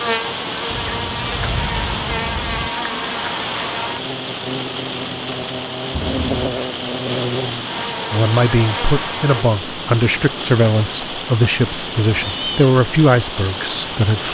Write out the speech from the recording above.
On my being put in a bunk under strict surveillance of the ship's position, there were a few icebergs that had